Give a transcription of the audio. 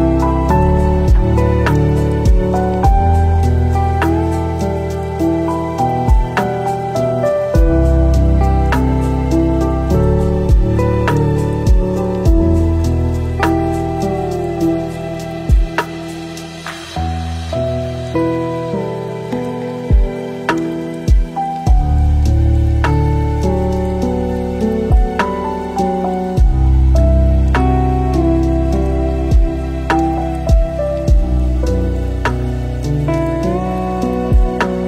(no speech)